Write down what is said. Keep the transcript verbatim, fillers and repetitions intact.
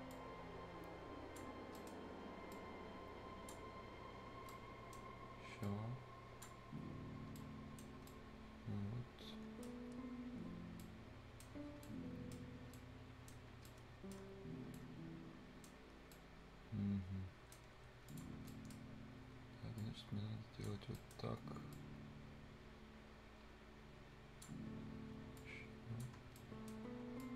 Все. Вот. Угу. Так, значит, мне надо сделать вот так.